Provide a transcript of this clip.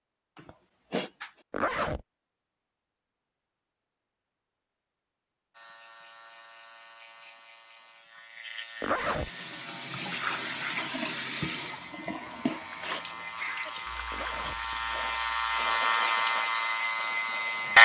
(no speech)